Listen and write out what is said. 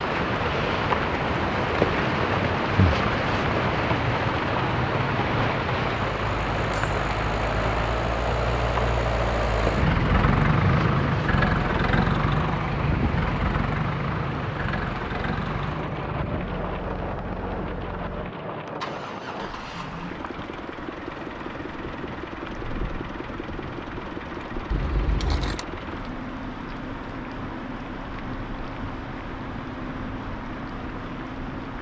(no speech)